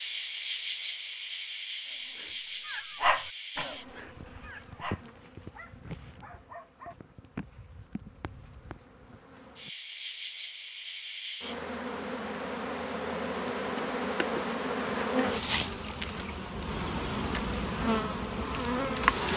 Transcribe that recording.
(no speech)